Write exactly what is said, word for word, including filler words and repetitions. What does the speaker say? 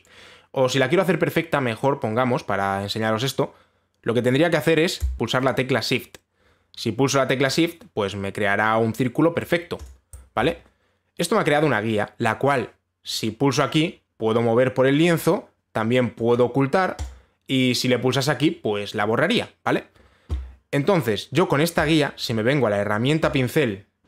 O si la quiero hacer perfecta, mejor, pongamos, para enseñaros esto, lo que tendría que hacer es pulsar la tecla Shift. Si pulso la tecla Shift, pues me creará un círculo perfecto, ¿vale? Esto me ha creado una guía, la cual, si pulso aquí, puedo mover por el lienzo, también puedo ocultar, y si le pulsas aquí, pues la borraría, ¿vale? Entonces, yo con esta guía, si me vengo a la herramienta pincel